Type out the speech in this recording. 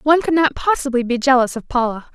One could not possibly be jealous of Paula.